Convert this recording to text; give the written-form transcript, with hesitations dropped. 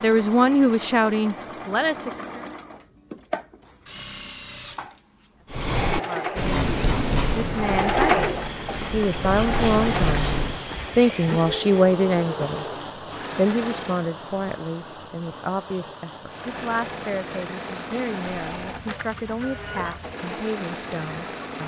There was one who was shouting, "Let us This man hurried. He was silent a long time, thinking while she waited angrily. Then he responded quietly and with obvious effort. This last barricade was very narrow and was constructed only of tack and paving stone.